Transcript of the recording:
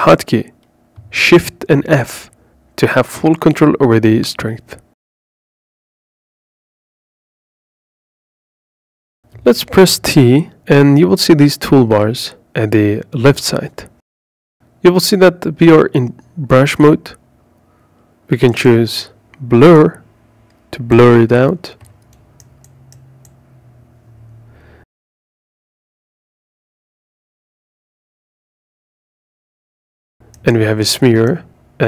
Hotkey Shift and F to have full control over the strength. Let's press T and you will see these toolbars at the left side. You will see that we are in brush mode. We can choose blur to blur it out. And we have a smear